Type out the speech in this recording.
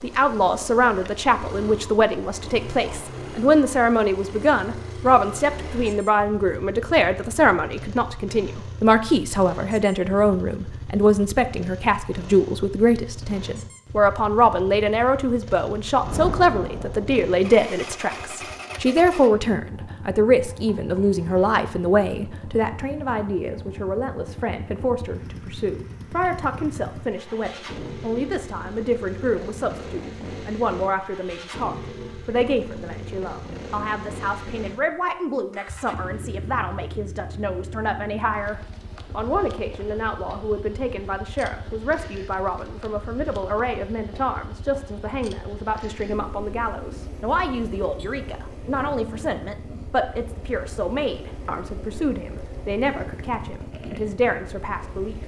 The outlaws surrounded the chapel in which the wedding was to take place, and when the ceremony was begun, Robin stepped between the bride and groom and declared that the ceremony could not continue. The Marquise, however, had entered her own room, and was inspecting her casket of jewels with the greatest attention, whereupon Robin laid an arrow to his bow and shot so cleverly that the deer lay dead in its tracks. She therefore returned, at the risk even of losing her life in the way, to that train of ideas which her relentless friend had forced her to pursue. Friar Tuck himself finished the wedding, only this time a different groom was substituted, and one more after the maiden's heart, for they gave her the man she loved. I'll have this house painted red, white, and blue next summer and see if that'll make his Dutch nose turn up any higher. On one occasion, an outlaw who had been taken by the sheriff was rescued by Robin from a formidable array of men-at-arms just as the hangman was about to string him up on the gallows. Now I use the old Eureka, not only for sentiment, but it's the purest so made. Arms had pursued him. They never could catch him, and his daring surpassed belief.